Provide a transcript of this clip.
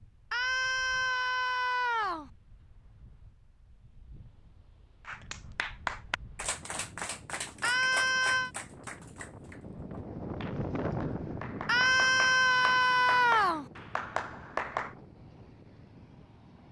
(no speech)